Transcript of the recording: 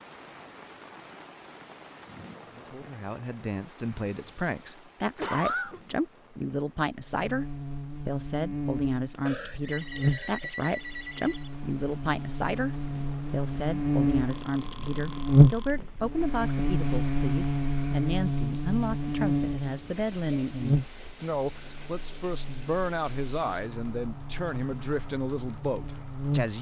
I told her how it had danced and played its pranks. "That's right. Jump, you little pint of cider," Bill said, holding out his arms to Peter. "That's right. Jump, you little pint of cider," Bill said, holding out his arms to Peter. "Gilbert, open the box of eatables, please. And Nancy, unlock the trunk that has the bed linen in it." "No, let's first burn out his eyes and then turn him adrift in a little boat." "'Tis